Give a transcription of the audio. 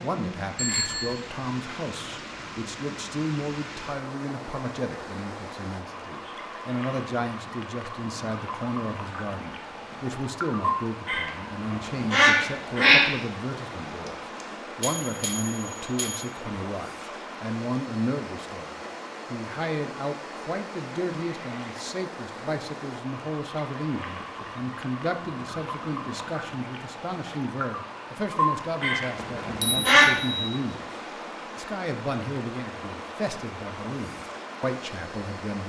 One that happened exploded Tom's house, which looked still more retiring and apologetic than Uncle Tim's did. And another giant stood just inside the corner of his garden, which was still not built upon and unchanged except for a couple of advertisement boards, one recommending a 2 and 6 penny watch, and one a nervous store. He hired out quite the dirtiest and safest bicycles in the whole south of England, and conducted the subsequent discussions with astonishing verve. First, the most obvious aspect of the multiplication of balloons. The sky of Bun Hill began to be infested by balloons. Whitechapel had been